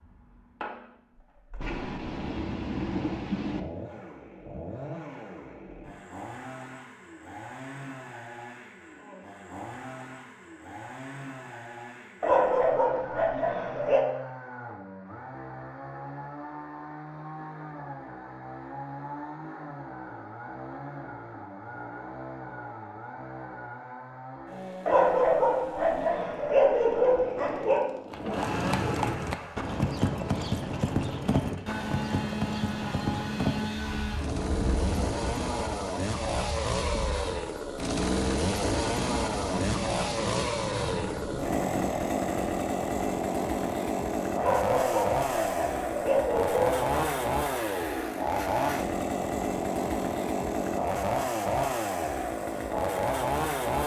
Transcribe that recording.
(no speech)